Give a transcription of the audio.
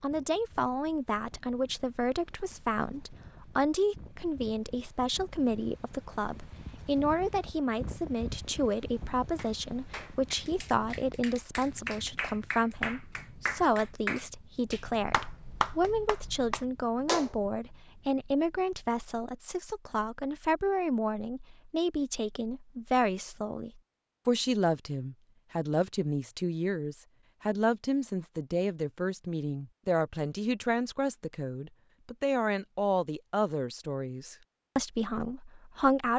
On the day following that on which the verdict was found, Undy convened a special committee of the club in order that he might submit to it a proposition which he thought it indispensable should come from him. So, at least, he declared. Women with children going on board an emigrant vessel at 6 o'clock on February morning may be taken very slowly. For she loved him, had loved him these 2 years, had loved him since the day of their first meeting. There are plenty who transgress the code, but they are in all the other stories. Must be hung out